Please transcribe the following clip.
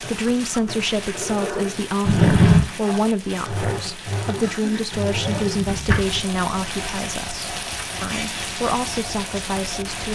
The Dream censorship itself is the author, or one of the authors, of the dream distortion whose investigation now occupies us. We're also sacrifices to